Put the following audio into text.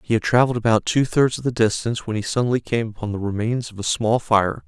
He had traveled about 2/3 of the distance when he suddenly came upon the remains of a small fire,